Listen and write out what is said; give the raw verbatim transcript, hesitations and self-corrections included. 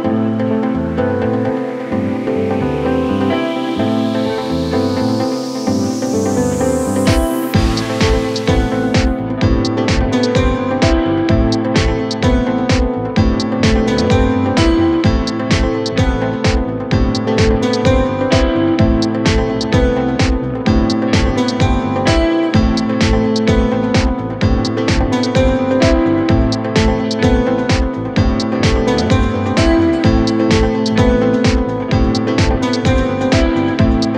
(no speech)